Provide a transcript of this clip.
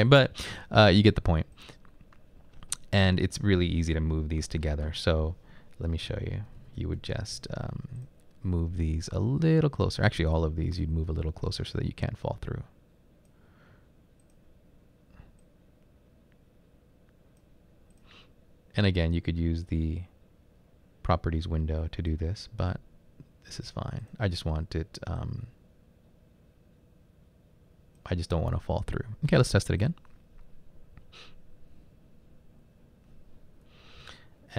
But you get the point. And it's really easy to move these together. So let me show you. You would just move these a little closer. Actually, all of these you'd move a little closer so that you can't fall through. And again, you could use the properties window to do this, but this is fine. I just want it, I just don't want to fall through. Okay, let's test it again.